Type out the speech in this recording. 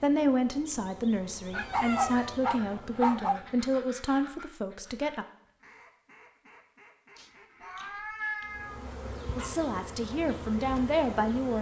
Then they went inside the nursery and sat looking out the window until it was time for the folks to get up. "We'll still have to hear from down there by your